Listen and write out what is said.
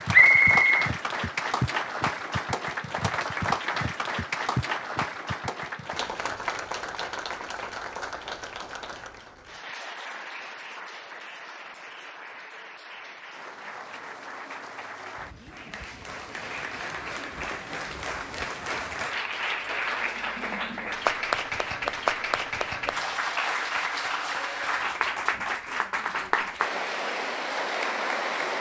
(no speech)